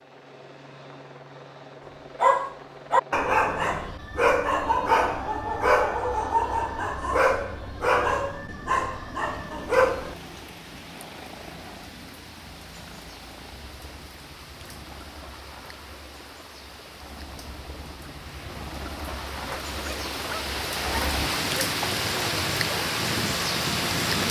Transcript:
(no speech)